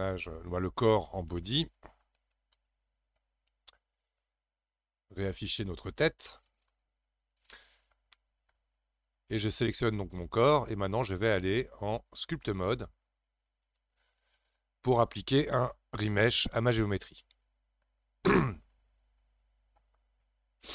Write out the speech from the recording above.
le corps en body. Réafficher notre tête. Et je sélectionne donc mon corps. Et maintenant, je vais aller en Sculpt Mode pour appliquer un remesh à ma géométrie.